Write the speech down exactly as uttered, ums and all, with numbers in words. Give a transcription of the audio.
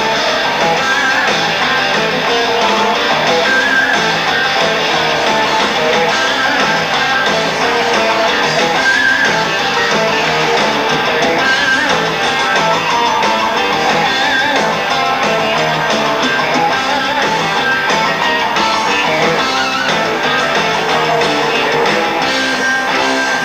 (no speech)